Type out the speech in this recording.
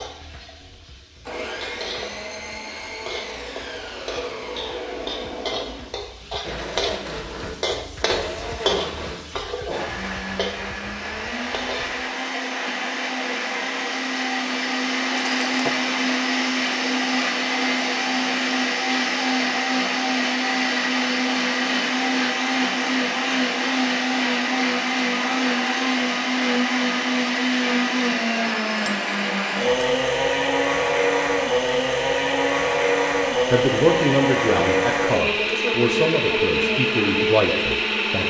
have been working underground at Karth, where some other place equally delightful, that